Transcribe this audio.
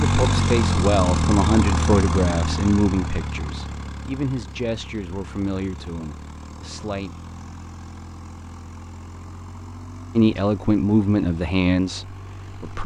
Holt's face well from 100 photographs and moving pictures. Even his gestures were familiar to him. The slight, any eloquent movement of the hands,